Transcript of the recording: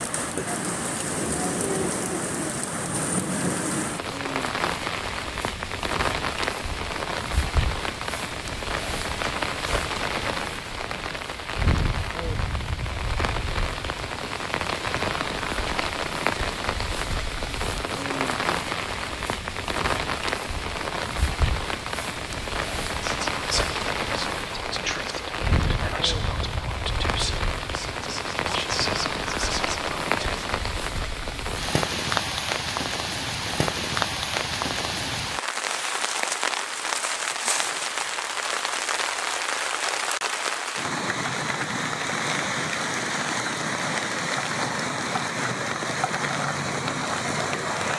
(no speech)